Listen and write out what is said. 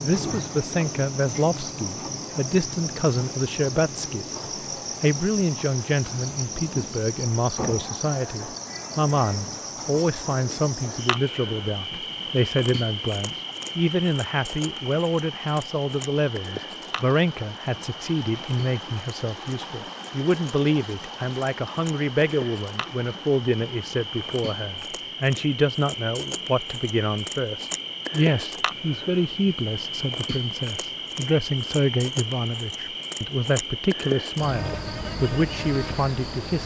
This was Vasenka Veslovsky, a distant cousin of the Shtcherbatskys, a brilliant young gentleman in Petersburg and Moscow society. "Maman always finds something to be miserable about," they said in that glance. Even in the happy, well-ordered household of the Levins, Varenka had succeeded in making herself useful. "You wouldn't believe it, I'm like a hungry beggar woman when a full dinner is set before her, and she does not know what to begin on first." "Yes, he's very heedless," said the princess, addressing Sergey Ivanovitch, with that particular smile with which she responded to his